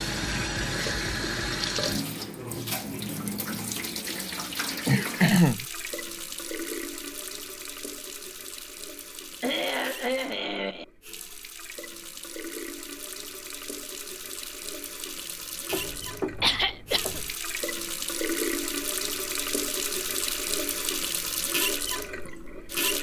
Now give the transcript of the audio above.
(no speech)